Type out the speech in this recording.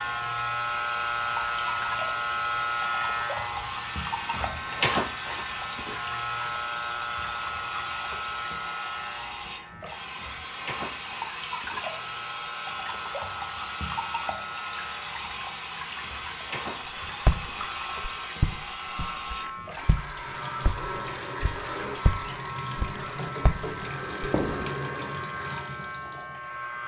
(no speech)